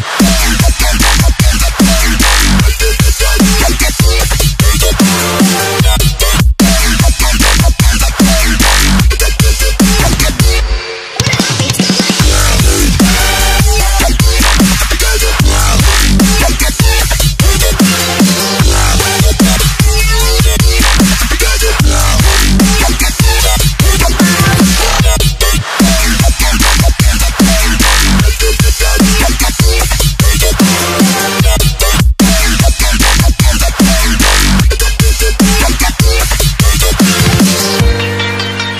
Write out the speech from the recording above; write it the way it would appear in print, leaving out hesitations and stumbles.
(no speech)